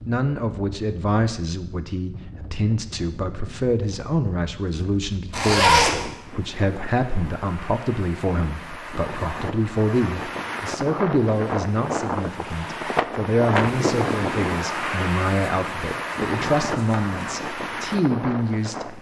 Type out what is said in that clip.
none of which advises what he attends to, but preferred his own rash resolution before him, which have happened unprofitably for him, but profitably for thee. The circle below is not significant, for there are many circular figures in the Maya alphabet, but we trust the monuments, T being used